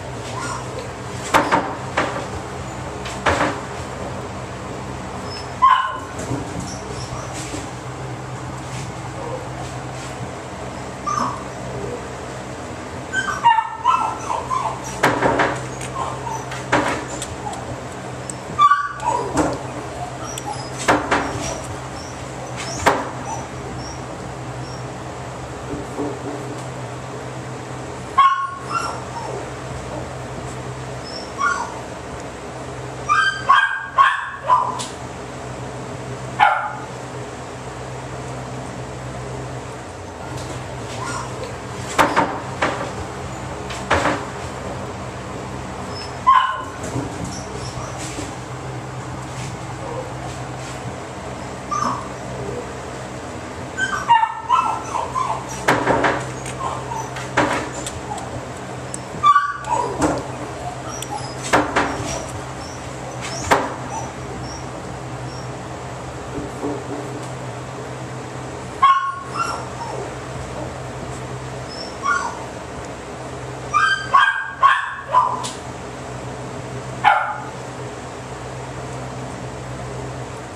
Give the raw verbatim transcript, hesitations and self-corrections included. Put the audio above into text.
(no speech)